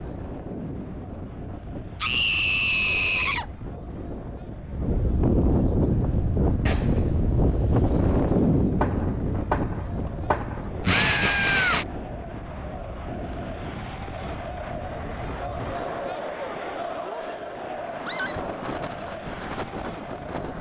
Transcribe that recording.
(no speech)